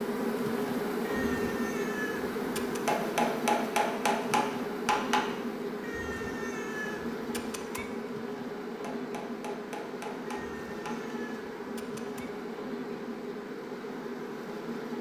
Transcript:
(no speech)